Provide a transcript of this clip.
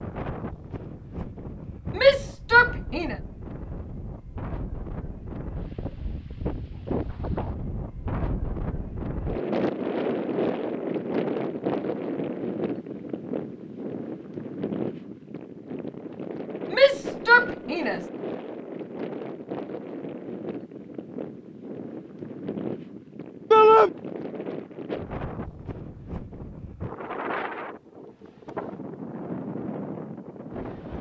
Mr. Peanut! Mr. Penis!